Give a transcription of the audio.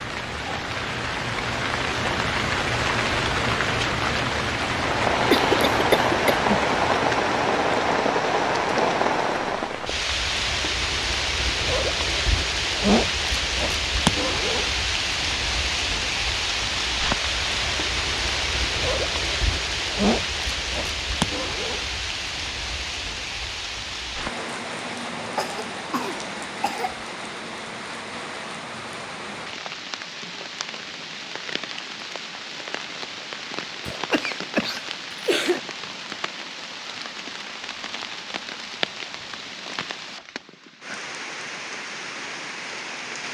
(no speech)